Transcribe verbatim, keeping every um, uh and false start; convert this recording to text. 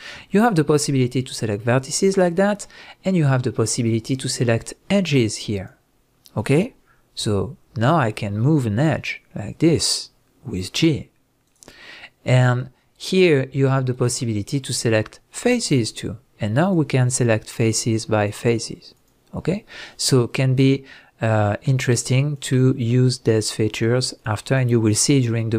You have the possibility to select vertices like that, and you have the possibility to select edges here. Okay? So now I can move an edge like this with G. And here you have the possibility to select faces too. And now we can select faces by faces. Okay? So it can be uh, interesting to use these features after, and you will see during the